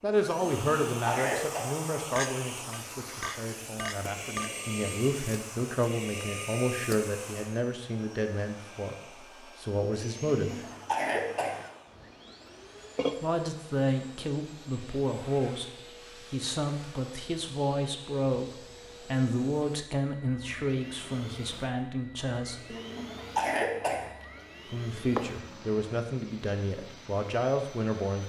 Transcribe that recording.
That is all we heard of the matter, except numerous garbling accounts which were carried home that afternoon. And yet Ruth had no trouble making it almost sure that he had never seen the dead man before. So what was his motive? Why did they kill the poor horse? He sung, but his voice broke, and the words came in shrieks from his panting chest. In the future, there was nothing to be done yet. While Giles Winterbourne